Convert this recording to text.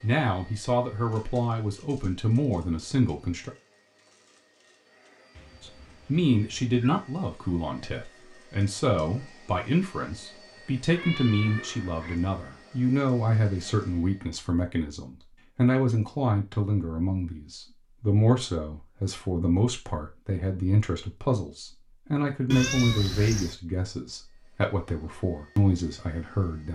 Now he saw that her reply was open to more than a single construction. Mean that she did not love Kulon Tith, and so, by inference, be taken to mean that she loved another. You know I have a certain weakness for mechanisms, and I was inclined to linger among these. The more so, as for the most part they had the interest of puzzles, and I could make only the vaguest guesses at what they were for. Noises I had heard down